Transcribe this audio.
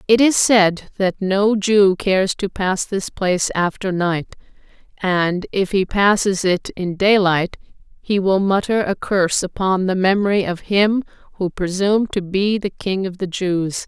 It is said that no Jew cares to pass this place after night, and if he passes it in daylight, he will mutter a curse upon the memory of him who presumed to be the King of the Jews.